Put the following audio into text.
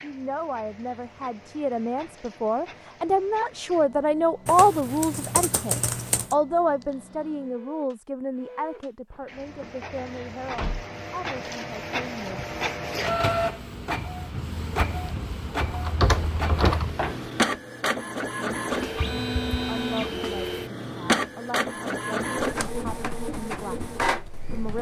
You know I have never had tea at a manse before, and I'm not sure that I know all the rules of etiquette. Although I've been studying the rules given in the etiquette department of the Family Herald ever since I came here.